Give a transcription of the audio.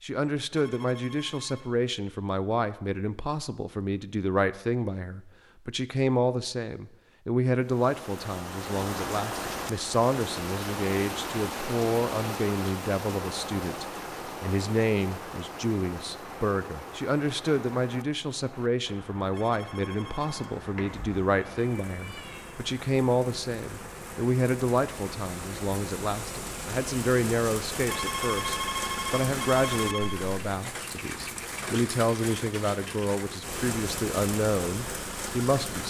She understood that my judicial separation from my wife made it impossible for me to do the right thing by her, but she came all the same, and we had a delightful time as long as it lasted. Miss Saunderson was engaged to a poor, ungainly devil of a student, and his name was Julius Berger. She understood that my judicial separation from my wife made it impossible for me to do the right thing by her, but she came all the same, and we had a delightful time as long as it lasted. I had some very narrow escapes at first, but I have gradually learned to go about to these. When he tells anything about a girl which is previously unknown, he must be